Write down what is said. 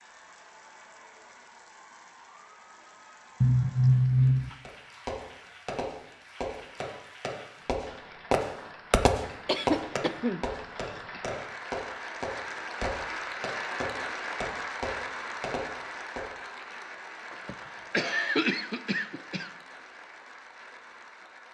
(no speech)